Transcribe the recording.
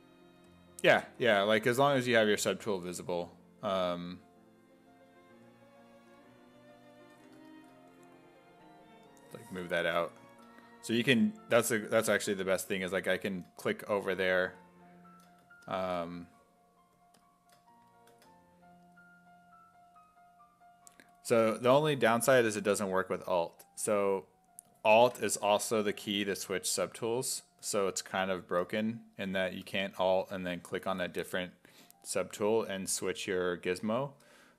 Yeah, like as long as you have your subtool visible. Like move that out. So you can, that's actually the best thing, is like I can click over there. So the only downside is it doesn't work with Alt. So Alt is also the key to switch subtools. So it's kind of broken in that you can't Alt and then click on a different subtool and switch your gizmo.